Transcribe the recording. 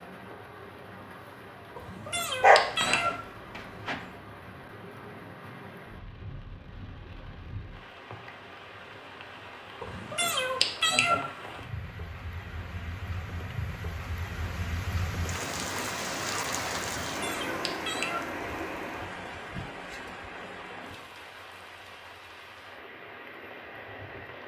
(no speech)